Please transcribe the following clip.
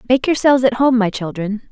Make yourselves at home, my children.